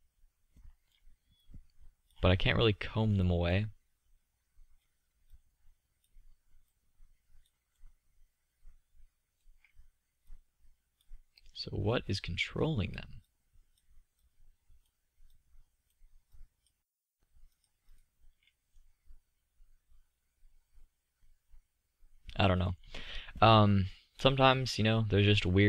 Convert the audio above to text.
But I can't really comb them away. So what is controlling them? I don't know. Sometimes, you know, there's just weird